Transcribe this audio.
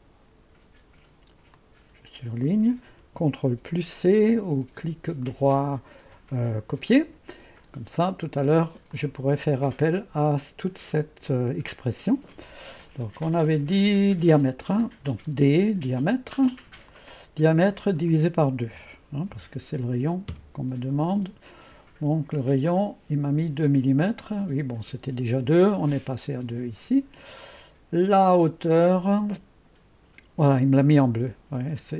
Je surligne, CTRL+C ou clic droit copier. Comme ça, tout à l'heure, je pourrais faire appel à toute cette expression. Donc, on avait dit diamètre, hein, donc D, diamètre divisé par 2, hein, parce que c'est le rayon qu'on me demande. Donc, le rayon, il m'a mis 2 mm. Oui, bon, c'était déjà 2, on est passé à 2 ici. La hauteur, voilà, il me l'a mis en bleu. Ouais,